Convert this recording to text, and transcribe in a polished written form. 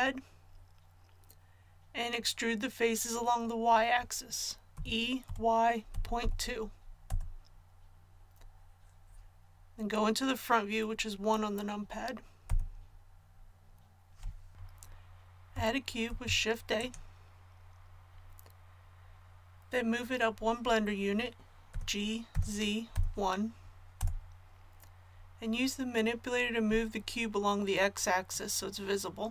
and extrude the faces along the y-axis. EY 0.2. And go into the front view, which is 1 on the numpad. Add a cube with Shift A. Then move it up 1 blender unit, GZ1. And use the manipulator to move the cube along the x-axis so it's visible.